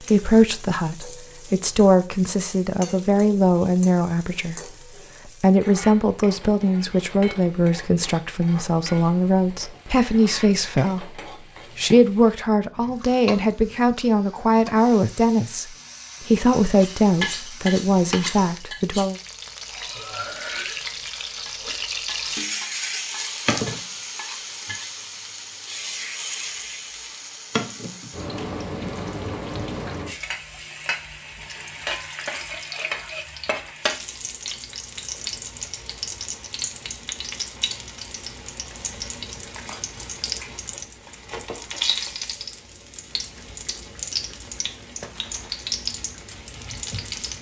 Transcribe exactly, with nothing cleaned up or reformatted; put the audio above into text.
They approached the hut. Its door consisted of a very low and narrow aperture, and it resembled those buildings which road laborers construct for themselves along the roads. Hephanie's face fell. She had worked hard all day and had been counting on a quiet hour with Dennis. He thought without doubt that it was, in fact, the dweller.